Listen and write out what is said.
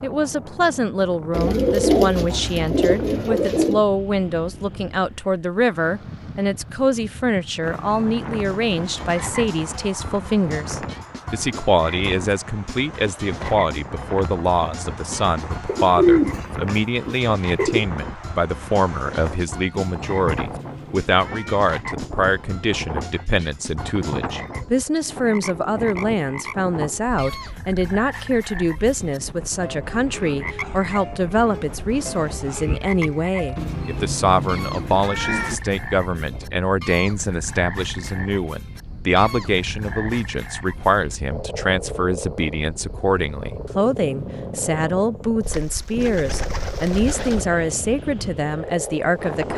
It was a pleasant little room, this one which she entered, with its low windows looking out toward the river, and its cozy furniture all neatly arranged by Sadie's tasteful fingers. This equality is as complete as the equality before the laws of the son with the father, immediately on the attainment by the former of his legal majority, without regard to the prior condition of dependence and tutelage. Business firms of other lands found this out and did not care to do business with such a country or help develop its resources in any way. If the sovereign abolishes the state government and ordains and establishes a new one, the obligation of allegiance requires him to transfer his obedience accordingly. Clothing, saddle, boots, and spears, and these things are as sacred to them as the Ark of the